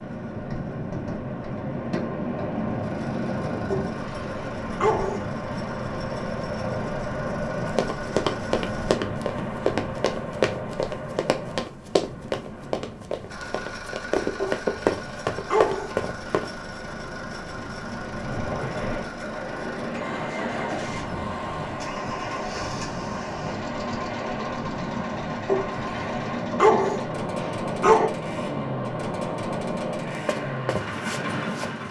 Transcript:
(no speech)